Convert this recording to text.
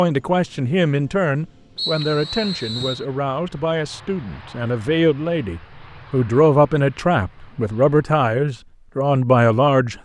going to question him in turn when their attention was aroused by a student and a veiled lady who drove up in a trap with rubber tires drawn by a large